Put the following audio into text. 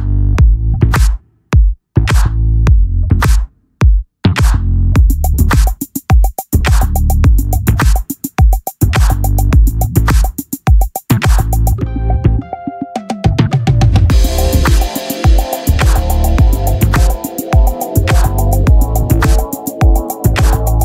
(no speech)